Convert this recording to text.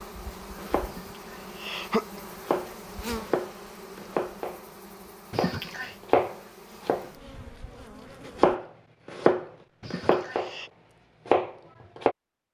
(no speech)